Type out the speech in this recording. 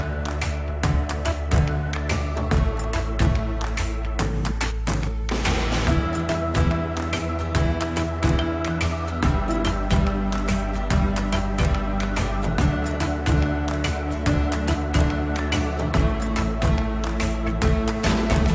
(no speech)